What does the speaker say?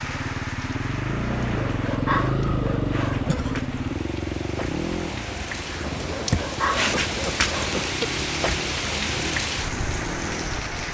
(no speech)